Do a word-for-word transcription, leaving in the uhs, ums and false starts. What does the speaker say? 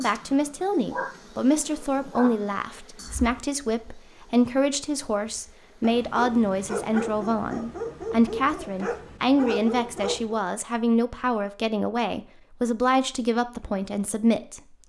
back to Miss Tilney, but Mister Thorpe only laughed, smacked his whip, encouraged his horse, made odd noises, and drove on. And Catherine, angry and vexed as she was, having no power of getting away, was obliged to give up the point and submit.